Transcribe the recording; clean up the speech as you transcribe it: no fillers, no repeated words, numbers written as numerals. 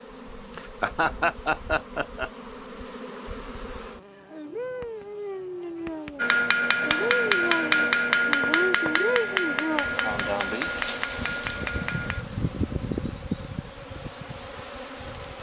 Calm down, B.